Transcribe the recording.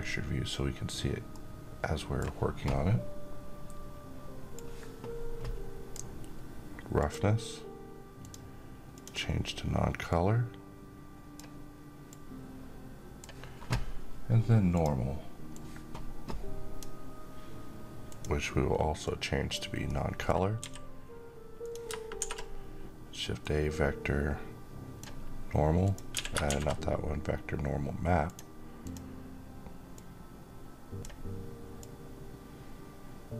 picture view so we can see it as we're working on it. Roughness, change to non-color, and then normal, which we will also change to be non-color. Shift A, vector, normal, not that one, vector, normal, map.